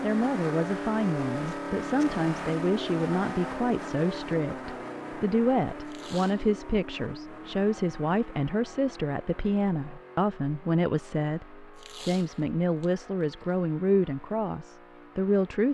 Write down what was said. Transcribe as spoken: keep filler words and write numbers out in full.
Their mother was a fine woman, but sometimes they wished she would not be quite so strict. The duet, one of his pictures, shows his wife and her sister at the piano. Often, when it was said, "James McNeill Whistler is growing rude and cross," the real truth